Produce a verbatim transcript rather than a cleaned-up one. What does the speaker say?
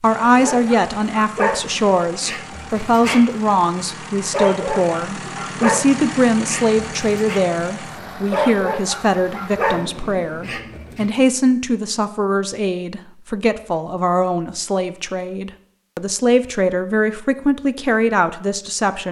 Our eyes are yet on Afric's shores. For thousand wrongs we still deplore. We see the grim slave trader there. We hear his fettered victim's prayer, and hasten to the sufferer's aid, forgetful of our own slave trade. The slave trader very frequently carried out this deception